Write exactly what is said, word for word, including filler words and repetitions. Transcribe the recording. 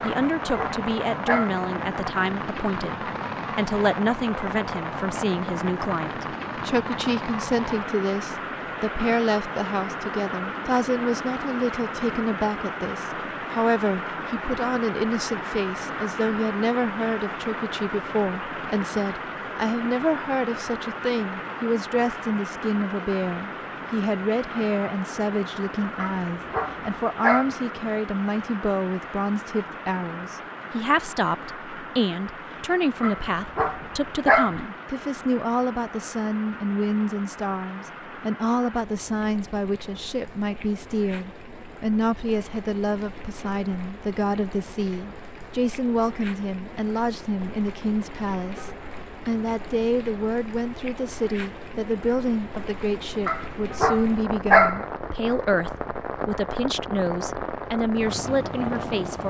he undertook to be at Durnmelling at the time appointed, and to let nothing prevent him from seeing his new client. Chokichi consenting to this, the pair left the house together. Dazen was not a little taken aback at this. However, he put on an innocent face, as though he had never heard of Chokichi before, and said, "I have never heard of such a thing." He was dressed in the skin of a bear. He had red hair and savage looking eyes, and for arms he carried a mighty bow with bronze-tipped arrows. He half stopped, and, turning from the path, took to the common. Tiphys knew all about the sun and winds and stars, and all about the signs by which a ship might be steered, and Nauplius had the love of Poseidon, the god of the sea. Jason welcomed him and lodged him in the king's palace, and that day the word went through the city that the building of the great ship would soon be begun. Pale Earth, with a pinched nose and a mere slit in her face for